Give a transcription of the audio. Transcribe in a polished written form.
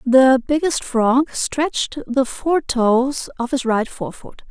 The biggest frog stretched the 4 toes of his right forefoot.